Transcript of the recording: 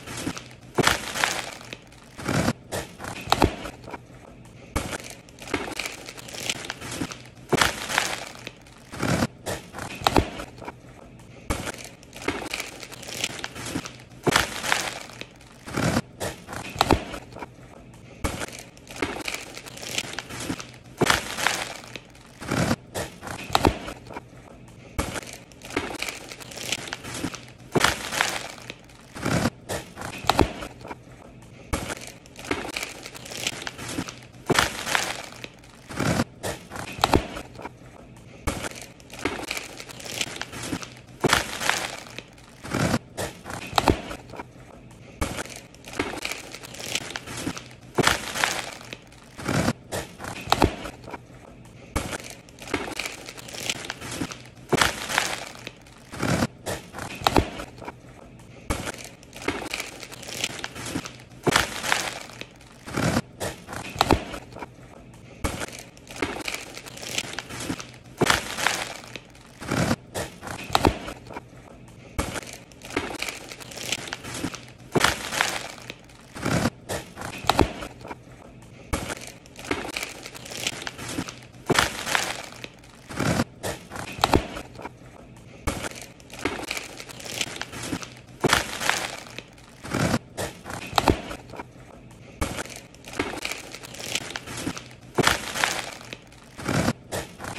(no speech)